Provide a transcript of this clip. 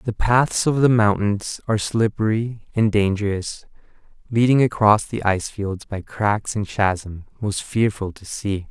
The paths of the mountains are slippery and dangerous, leading across the ice fields by cracks and chasms most fearful to see.